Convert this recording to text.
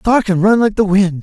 Thor can run like the wind.